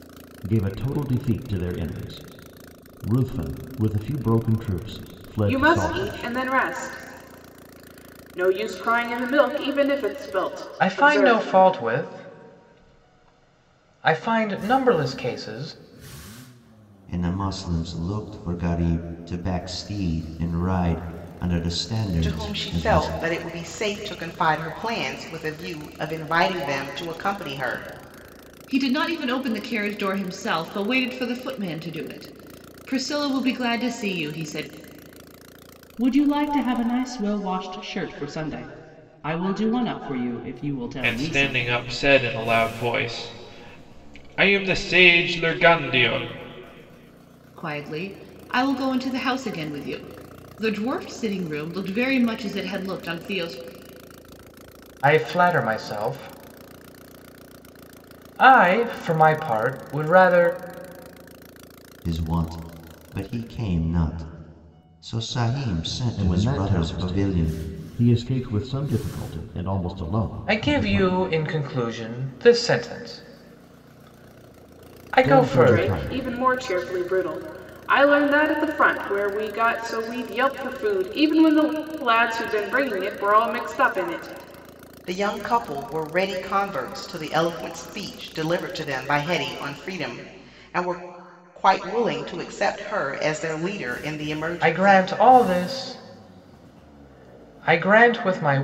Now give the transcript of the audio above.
gave a total defeat to their enemies. Ruthven, with a few broken troops, fled. You must eat and then rest. No use crying in the milk, even if it's spilt. I find no fault with. I find numberless cases. And the Muslims looked for Gharib to back steed and ride under the standards to whom she felt that it would be safe to confide her plans with a view of inviting them to accompany her. He did not even open the carriage door himself, but waited for the footman to do it. Priscilla will be glad to see you, he said. Would you like to have a nice, well-washed shirt for Sunday? I will do one up for you if you will tell me. And standing up said in a loud voice, I am the sage Lurgandion. Quietly, I will go into the house again with you. The dwarfed sitting room looked very much as it had looked on Theo's. I flatter myself. I, for my part, would rather... His want, but he came not. So Sahim sent to his brother's pavilion. He escaped with some difficulty, and almost alone. I give you, in conclusion, this sentence. I go further. Even more cheerfully brutal. I learned that at the front, where we got so we'd yelp for food, even when the lads who'd been bringing it were all mixed up in it. The young couple were ready converts to the eloquent speech delivered to them by Hetty on freedom, and were quite willing to accept her as their leader in the emergency. I grant all this. I grant with my